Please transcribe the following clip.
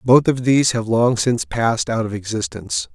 Both of these have long since passed out of existence.